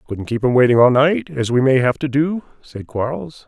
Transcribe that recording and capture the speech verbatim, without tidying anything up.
Couldn't keep him waiting all night, as we may have to do, said Quarles.